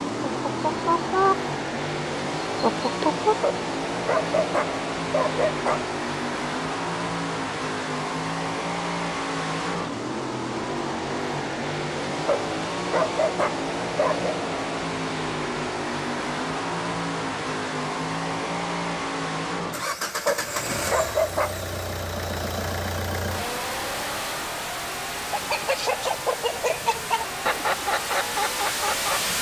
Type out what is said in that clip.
(no speech)